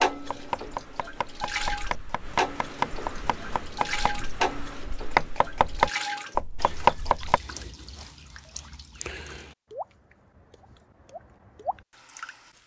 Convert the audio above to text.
(no speech)